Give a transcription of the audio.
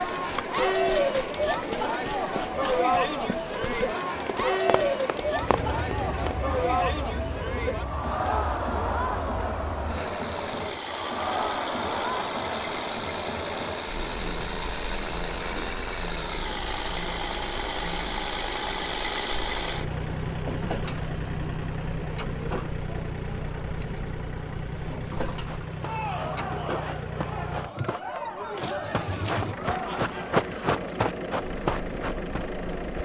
(no speech)